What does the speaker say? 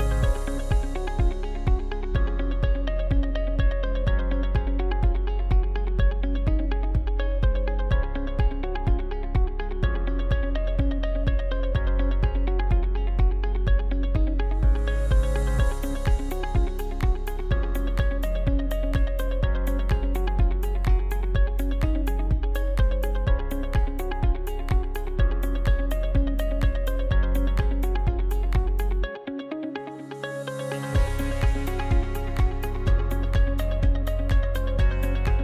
(no speech)